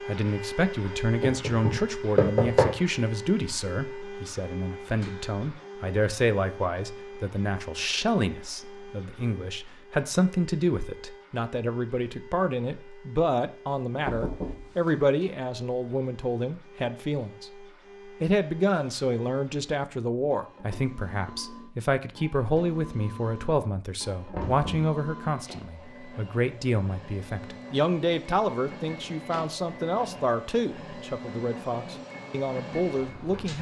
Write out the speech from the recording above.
I didn't expect you would turn against your own churchwarden in the execution of his duties, sir, he said in an offended tone. I dare say, likewise, that the natural shelliness of the English had something to do with it. Not that everybody took part in it, but on the matter, everybody, as an old woman told him, had feelings. It had begun, so he learned, just after the war. I think perhaps, if I could keep her wholly with me for a 12-month or so, watching over her constantly, a great deal might be effected. Young Dave Tolliver thinks you found something else there, too, chuckled the Red Fox, sitting on a boulder, looking